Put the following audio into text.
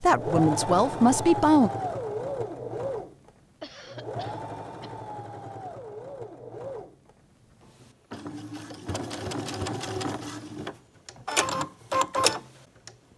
That woman's wealth must be bound.